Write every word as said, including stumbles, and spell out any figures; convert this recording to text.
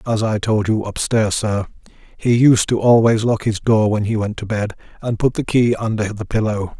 as I told you upstairs, sir. He used to always lock his door when he went to bed, and put the key under the pillow.